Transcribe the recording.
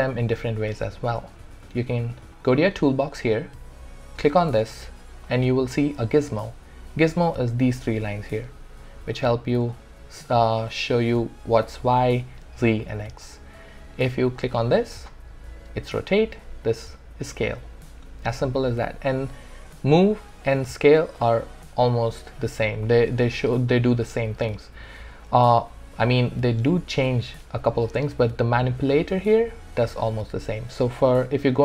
them in different ways as well. You can go to your toolbox here, click on this, and you will see a gizmo. Gizmo is these 3 lines here, which help you show you what's Y, Z, and X. If you click on this, it's rotate, this is scale. As simple as that. And move and scale are almost the same. They do the same things. I mean, they do change a couple of things, but the manipulator here does almost the same. So if you go